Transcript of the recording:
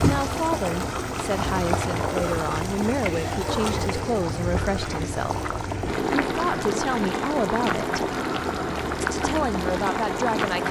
"Now, Father," said Hyacinth later on, when Merriwig had changed his clothes and refreshed himself, "you've got to tell me all about it." "Telling her about that dragon I